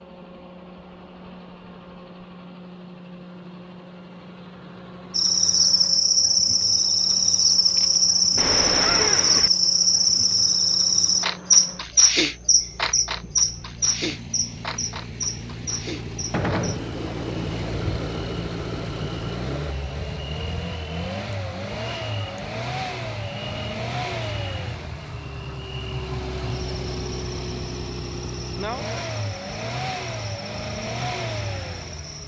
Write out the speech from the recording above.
No?